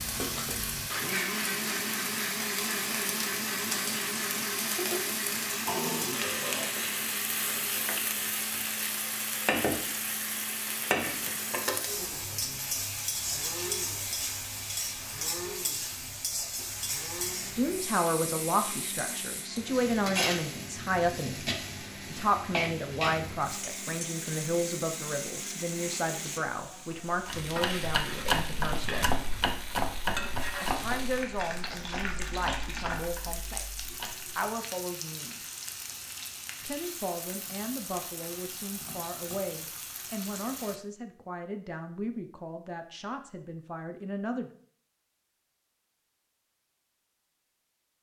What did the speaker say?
Doom Tower was a lofty structure situated on an eminence high up in the peak. The top commanded a wide prospect ranging from the hills above the Ribble to the near side of the Brow, which marked the northern boundary of ancient Mercia. As time goes on and the needs of life become more complex, power follows need. Tennyfallen and the buffalo were soon far away, and when our horses had quieted down, we recalled that shots had been fired in another